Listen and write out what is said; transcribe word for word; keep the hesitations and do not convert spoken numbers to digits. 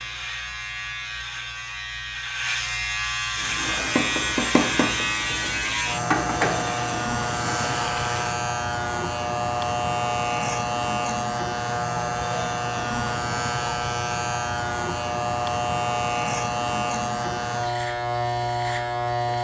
(no speech)